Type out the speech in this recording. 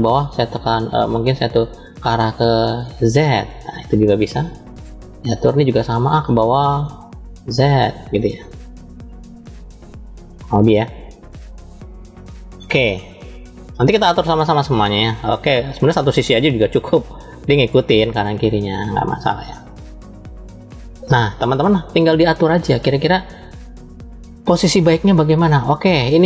bawah saya tekan, mungkin satu ke arah ke Z, nah itu juga bisa. Atur ini juga sama, ke bawah Z gitu ya, lebih ya. Oke, nanti kita atur sama-sama semuanya ya. Oke, sebenarnya satu sisi aja juga cukup, dia ngikutin kanan kirinya, nggak masalah ya. Nah teman-teman tinggal diatur aja kira-kira posisi baiknya bagaimana. Oke, ini